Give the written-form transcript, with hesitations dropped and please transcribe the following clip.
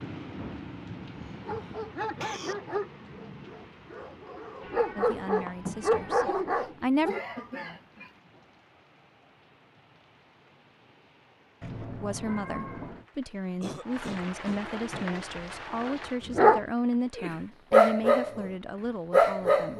With the unmarried sisters. I never was her mother. Presbyterians, Lutherans, and Methodist ministers, all with churches of their own in the town, and he may have flirted a little with all of them.